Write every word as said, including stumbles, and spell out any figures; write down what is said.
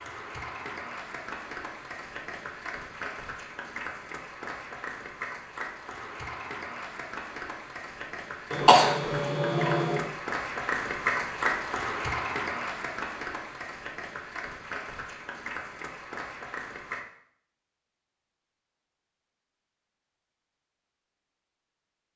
(no speech)